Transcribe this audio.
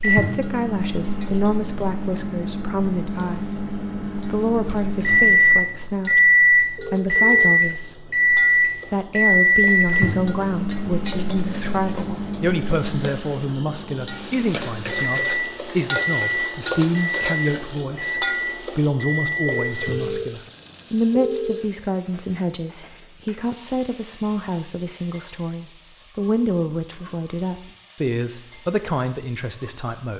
He had thick eyelashes, enormous black whiskers, prominent eyes, the lower part of his face like a snout, and besides all this, that air of being on his own ground, which is indescribable. The only person, therefore, whom the muscular is inclined to snub is the snob. The steam, calliope voice belongs almost always to a muscular. In the midst of these gardens and hedges, he caught sight of a small house of a single story, the window of which was lighted up. Fears are the kind that interest this type most.